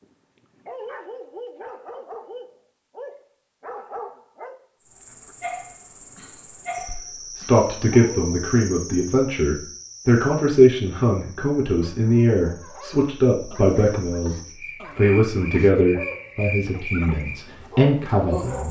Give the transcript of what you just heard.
Stopped to give them the cream of the adventure. Their conversation hung comatose in the air, switched up by Bechamel. They listened together. By his opinions and coveting.